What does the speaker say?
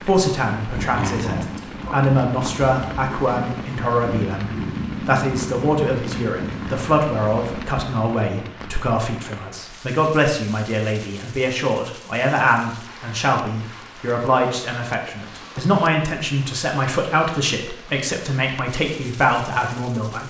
Forsitan of Transitet, anima nostra aquam incorrobilem. That is, the water of his urine, the flood whereof, cutting our way, took our feet from us. May God bless you, my dear lady, and be assured, I ever am, and shall be, your obliged and affectionate. It is not my intention to set my foot out of the ship, except to make my take-leave bow to Admiral Milbank.